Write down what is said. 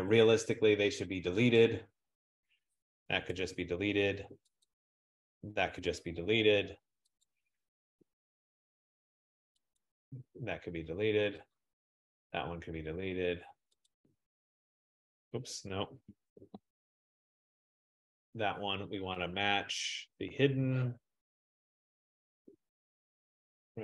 Realistically, they should be deleted. That could just be deleted. That could just be deleted. That could be deleted. That one could be deleted. Oops, no. That one, we want to match the hidden.